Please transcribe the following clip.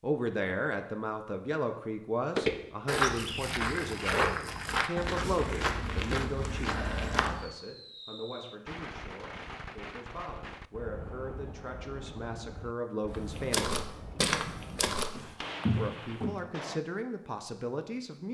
Over there at the mouth of Yellow Creek was, 120 years ago, Camp of Logan, the Mingo Chief. Opposite, on the West Virginia shore, Baker's Bottom, where occurred the treacherous massacre of Logan's family. A number of people are considering the possibilities of